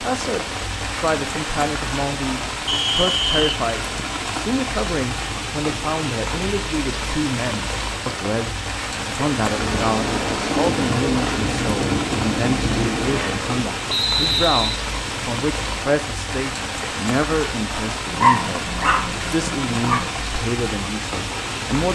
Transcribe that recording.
Also, privates in panic of Monty, first terrified, soon recovering when they found her immediately with 2 men. But well, one that of the God, all the movement in his soul, and then to do vision conduct. His brow, on which present state never impressed the window. This evening, paler than usual, and more